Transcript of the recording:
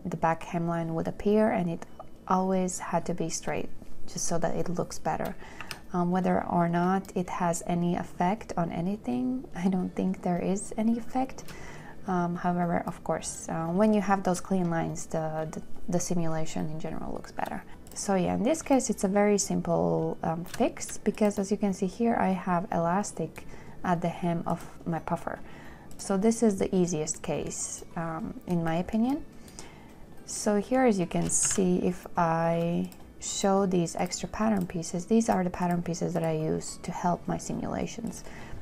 the back hemline would appear, and it always had to be straight, just so that it looks better. Whether or not it has any effect on anything, I don't think there is any effect. However, of course, when you have those clean lines, the simulation in general looks better. So yeah, in this case it's a very simple fix, because as you can see here, I have elastic at the hem of my puffer. So this is the easiest case in my opinion. So here, as you can see, if I show these extra pattern pieces, these are the pattern pieces that I use to help my simulations.